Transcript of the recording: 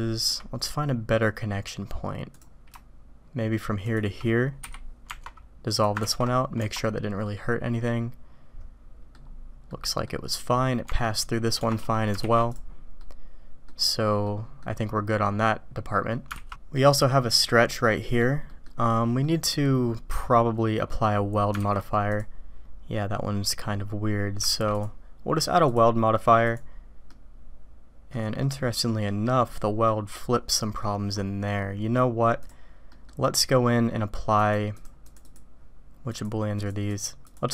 Let's find a better connection point. Maybe from here to here. Dissolve this one out, make sure that didn't really hurt anything. Looks like it was fine. It passed through this one fine as well. So I think we're good on that department. We also have a stretch right here. We need to probably apply a weld modifier. Yeah, that one's kind of weird, so we'll just add a weld modifier. And interestingly enough, the weld flips some problems in there. You know what? Let's go in and apply, which booleans are these?